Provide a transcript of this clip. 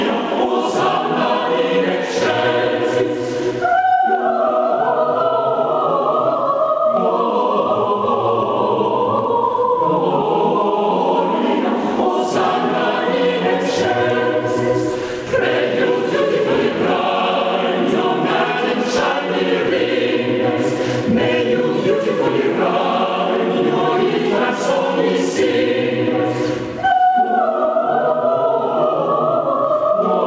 (no speech)